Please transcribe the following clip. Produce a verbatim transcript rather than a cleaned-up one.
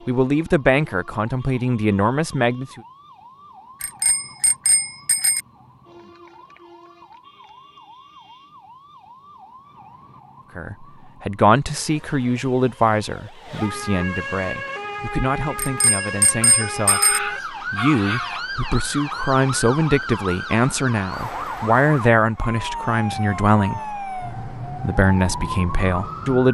We will leave the banker contemplating the enormous magnitude. Had gone to seek her usual advisor, Lucienne Debray, who could not help thinking of it and saying to herself, "You, who pursue crime so vindictively, answer now. Why are there unpunished crimes in your dwelling?" The Baroness became pale.